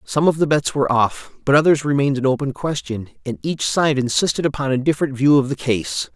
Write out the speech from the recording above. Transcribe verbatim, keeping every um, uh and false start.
Some of the bets were off, but others remained an open question, and each side insisted upon a different view of the case.